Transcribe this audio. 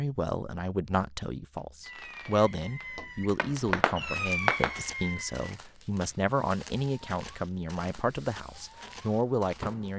very well, and I would not tell you false. Well then, you will easily comprehend that this being so, you must never on any account come near my part of the house, nor will I come near